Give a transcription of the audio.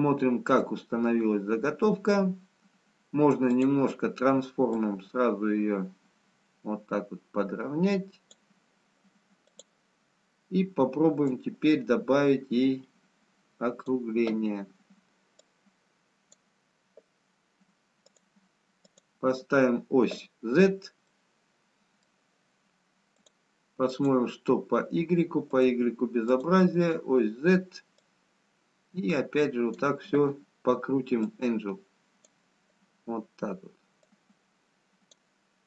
Смотрим, как установилась заготовка. Можно немножко трансформом сразу ее вот так вот подровнять. И попробуем теперь добавить ей округление. Поставим ось Z. Посмотрим, что по Y. По Y безобразие. Ось Z. И опять же вот так все покрутим Angel. Вот так вот.